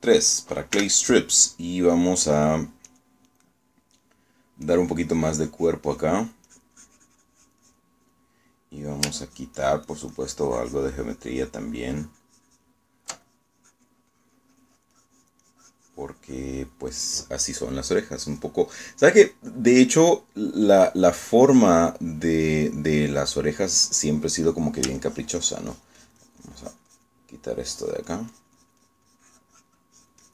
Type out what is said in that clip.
3 para clay strips. Y vamos a dar un poquito más de cuerpo acá. Y vamos a quitar, por supuesto, algo de geometría también. Porque pues así son las orejas, un poco... ¿Sabes qué? De hecho, la forma de las orejas siempre ha sido como que bien caprichosa, ¿no? Vamos a quitar esto de acá.